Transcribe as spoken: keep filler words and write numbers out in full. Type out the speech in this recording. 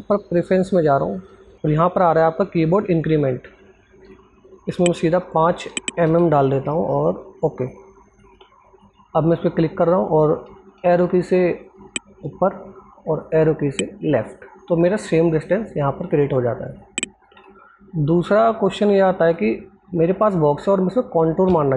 पर प्रेफरेंस में जा रहा हूँ और यहाँ पर आ रहा है आपका कीबोर्ड इंक्रीमेंट। इसमें मैं सीधा पाँच एम एम डाल देता हूँ और ओके। अब मैं इस पर क्लिक कर रहा हूँ और एरो की से ऊपर और एरो की से लेफ़्ट, तो मेरा सेम डिस्टेंस यहाँ पर क्रिएट हो जाता है। दूसरा क्वेश्चन ये आता है कि मेरे पास बॉक्स है और मैं इसमें कॉन्टूर मारना